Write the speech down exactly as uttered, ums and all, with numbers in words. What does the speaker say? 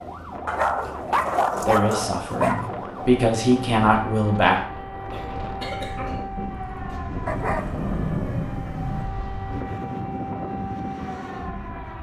There is suffering, because he cannot will back.